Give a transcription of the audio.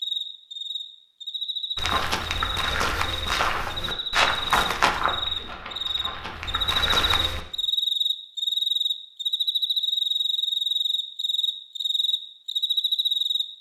(no speech)